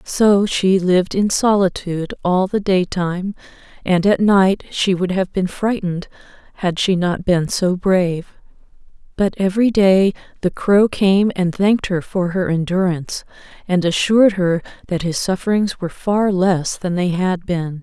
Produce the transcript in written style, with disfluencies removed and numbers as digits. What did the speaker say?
So she lived in solitude all the daytime, and at night she would have been frightened had she not been so brave. But every day the crow came and thanked her for her endurance, and assured her that his sufferings were far less than they had been.